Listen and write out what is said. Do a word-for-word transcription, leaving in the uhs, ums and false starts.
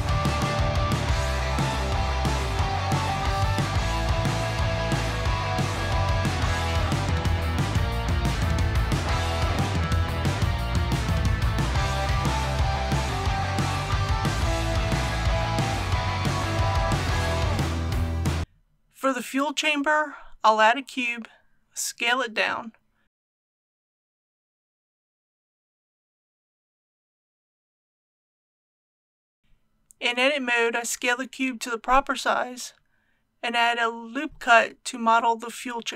For the fuel chamber, I'll add a cube, scale it down. In edit mode, I scale the cube to the proper size and add a loop cut to model the fuel chamber.